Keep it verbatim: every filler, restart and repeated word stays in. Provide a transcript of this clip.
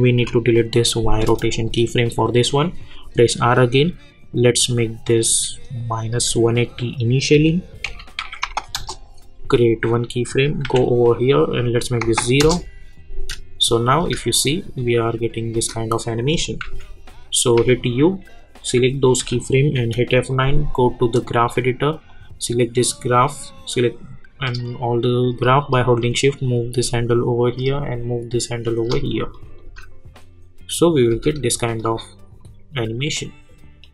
We need to delete this Y rotation keyframe for this one. Press R again. Let's make this minus one eighty initially. Create one keyframe, go over here and let's make this zero. So now if you see, we are getting this kind of animation. So hit U, select those keyframe and hit F nine, go to the graph editor, select this graph, select and all the graph by holding shift, move this handle over here and move this handle over here. So we will get this kind of animation.